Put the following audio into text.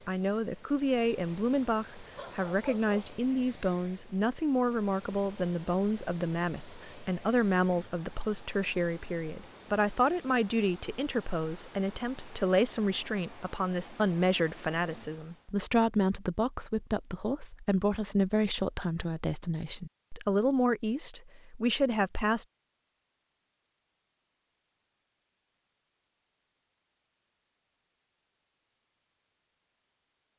I know that Cuvier and Blumenbach have recognized in these bones nothing more remarkable than the bones of the mammoth and other mammals of the post-tertiary period. But I thought it my duty to interpose and attempt to lay some restraint upon this unmeasured fanaticism. Lestrade mounted the box, whipped up the horse, and brought us in a very short time to our destination. A little more east, we should have passed